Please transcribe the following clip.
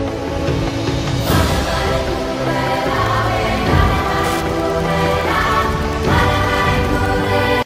(no speech)